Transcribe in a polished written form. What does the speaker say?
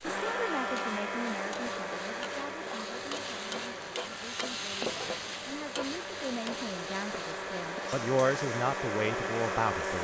What are methods of making American settlers establish important colonies in 1847 and has been recently maintained down to this day? What yours is not the way to go about it the